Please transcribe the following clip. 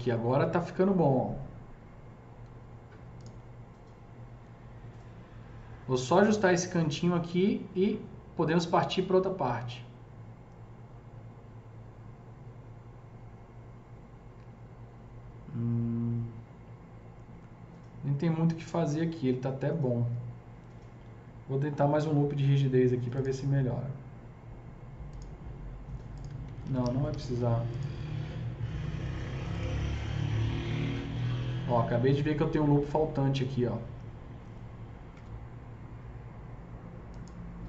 Que agora tá ficando bom. Vou só ajustar esse cantinho aqui e podemos partir para outra parte. Nem tem muito o que fazer aqui, ele tá até bom. Vou tentar mais um loop de rigidez aqui para ver se melhora. Não vai precisar. Ó, acabei de ver que eu tenho um loop faltante aqui, ó.